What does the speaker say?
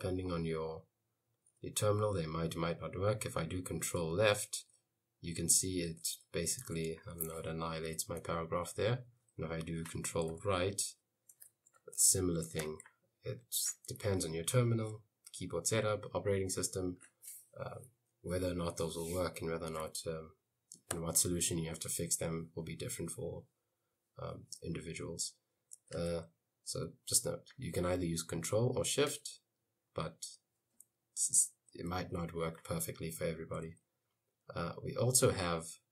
depending on your terminal. They might not work. If I do Control left, you can see it basically, I don't know, it annihilates my paragraph there. And if I do Control right, similar thing. It depends on your terminal, keyboard setup, operating system, whether or not those will work, and whether or not and what solution you have to fix them will be different for individuals. So just note, you can either use Control or Shift, but it might not work perfectly for everybody. We also have